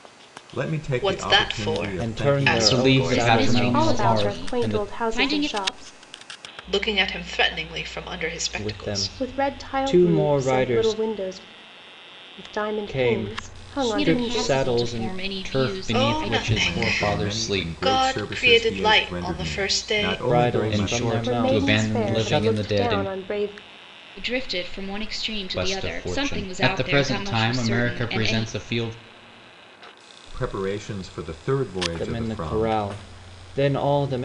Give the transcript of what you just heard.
Let me take What's the opportunity and turn their leaves quaint old houses and shops. Looking at him threateningly from under his spectacles. With red tile roofs and little windows with diamond panes hung on stripped saddles and turf beneath which his forefathers sleep. God created light on the first day. Bridle and short to abandon living in the dead. Drifted from one extreme to the other. Something was out there. At the present time, America presents a field. Preparations for the third voyage of the Fram. Then all the